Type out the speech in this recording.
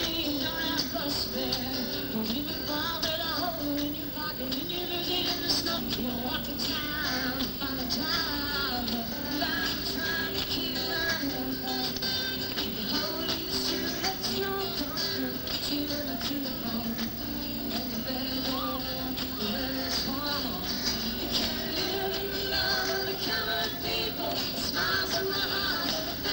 (no speech)